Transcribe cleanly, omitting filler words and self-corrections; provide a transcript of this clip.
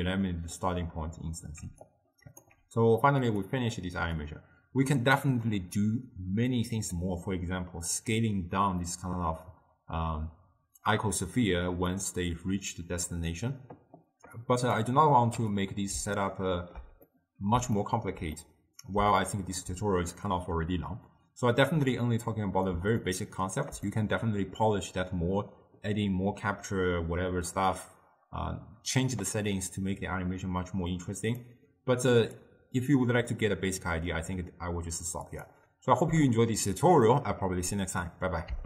eliminate the starting point instantly. Okay. So finally, we finish this animation. We can definitely do many things more. For example, scaling down this kind of icosphere once they reach the destination. But I do not want to make this setup much more complicated. While I think this tutorial is kind of already long. So I'm definitely only talking about a very basic concept. You can definitely polish that more, adding more capture, whatever stuff, change the settings to make the animation much more interesting. But if you would like to get a basic idea, I think I will just stop here. So I hope you enjoyed this tutorial. I'll probably see you next time. Bye bye.